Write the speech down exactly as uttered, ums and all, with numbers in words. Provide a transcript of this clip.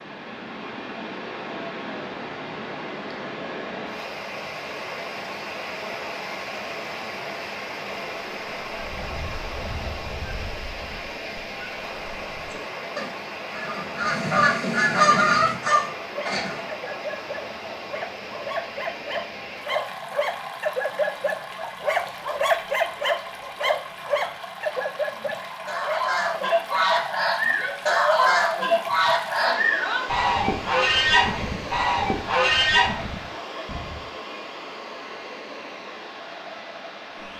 (no speech)